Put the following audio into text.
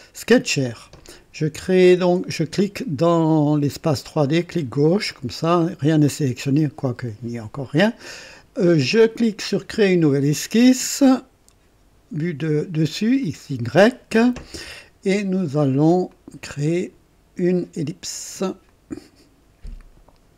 Sketchers. Je clique dans l'espace 3D, clic gauche, comme ça, rien n'est sélectionné, quoique il n'y a encore rien. Je clique sur créer une nouvelle esquisse, vue dessus, XY, et nous allons créer une ellipse.